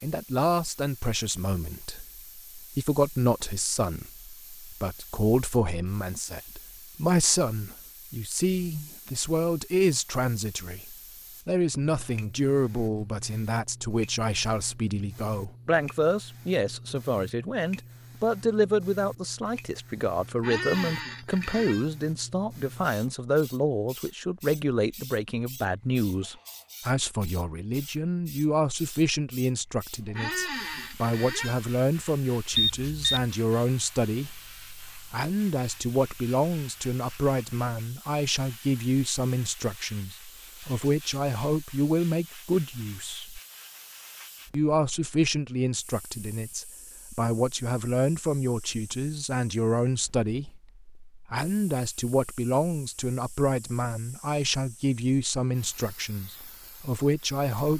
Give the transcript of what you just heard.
In that last and precious moment, he forgot not his son, but called for him and said, "My son, you see, this world is transitory. There is nothing durable but in that to which I shall speedily go." Blank verse, yes, so far as it went, but delivered without the slightest regard for rhythm and composed in stark defiance of those laws which should regulate the breaking of bad news. As for your religion, you are sufficiently instructed in it, by what you have learned from your tutors and your own study. And as to what belongs to an upright man, I shall give you some instructions, of which I hope you will make good use. You are sufficiently instructed in it, by what you have learned from your tutors and your own study. And as to what belongs to an upright man, I shall give you some instructions, of which I hope